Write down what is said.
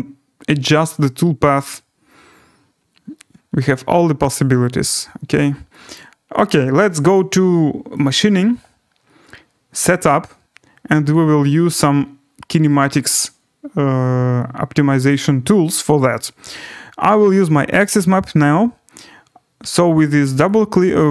adjust the toolpath. We have all the possibilities, okay? Okay, let's go to machining, setup, and we will use some kinematics optimization tools for that. I will use my axis map now. So with this double click,